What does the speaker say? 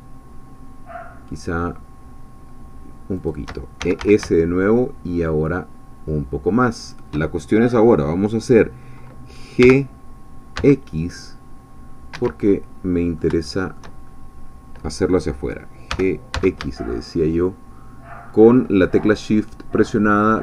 quizá un poquito, ES de nuevo y ahora un poco más. La cuestión es ahora, vamos a hacer GX porque me interesa hacerlo hacia afuera. GX, le decía yo, con la tecla Shift presionada